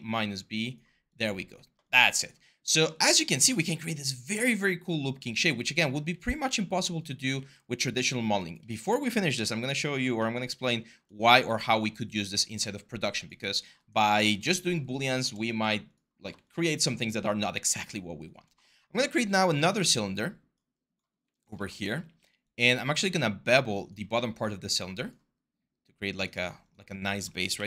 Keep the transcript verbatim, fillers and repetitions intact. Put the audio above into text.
minus B. There we go. That's it. So as you can see, we can create this very, very cool loop king shape, which again would be pretty much impossible to do with traditional modeling. Before we finish this, I'm going to show you, or I'm going to explain why or how we could use this inside of production, because by just doing booleans, we might like create some things that are not exactly what we want. I'm going to create now another cylinder over here, and I'm actually going to bevel the bottom part of the cylinder to create like a like a nice base right